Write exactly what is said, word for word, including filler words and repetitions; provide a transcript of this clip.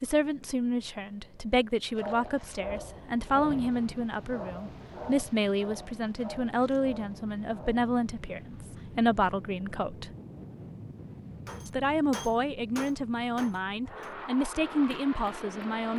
The servant soon returned, to beg that she would walk upstairs, and following him into an upper room, Miss Maylie was presented to an elderly gentleman of benevolent appearance, in a bottle-green coat. That I am a boy ignorant of my own mind, and mistaking the impulses of my own